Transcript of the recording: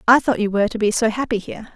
I thought you were to be so happy here.